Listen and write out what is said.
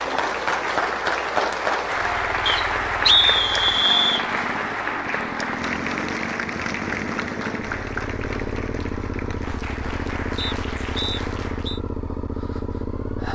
(no speech)